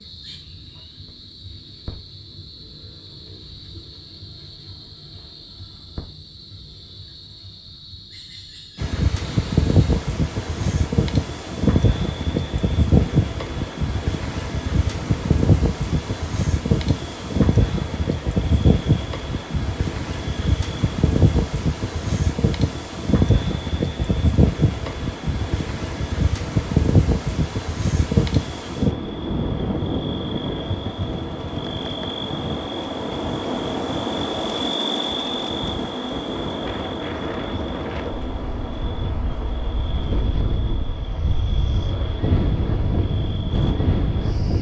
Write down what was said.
(no speech)